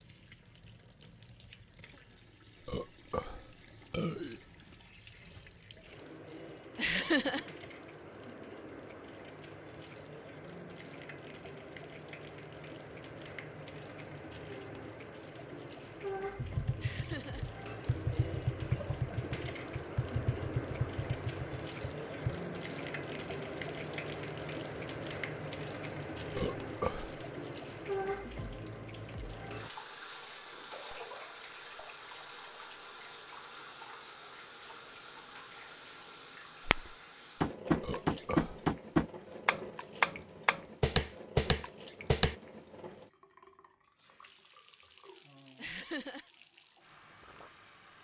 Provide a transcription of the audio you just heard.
(no speech)